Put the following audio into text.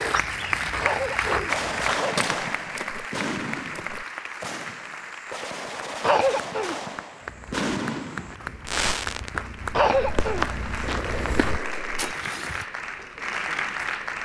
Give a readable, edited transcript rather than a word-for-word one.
(no speech)